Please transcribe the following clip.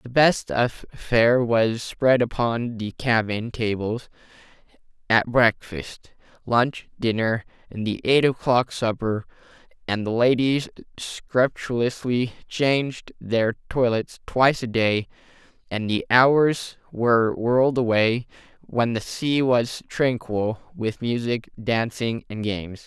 The best fare was spread upon the cabin tables at breakfast, lunch, dinner, and the 8 o'clock supper, and the ladies scrupulously changed their toilets twice a day, and the hours were whirled away when the sea was tranquil with music, dancing, and games.